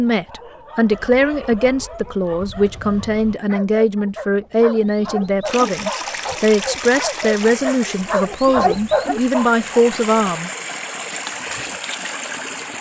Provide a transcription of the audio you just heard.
met, and declaring against the clause which contained an engagement for alienating their province, they expressed their resolution of opposing, even by force of arms.